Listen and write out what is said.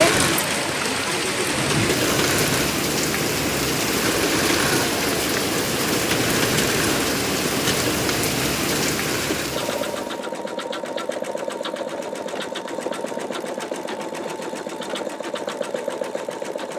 (no speech)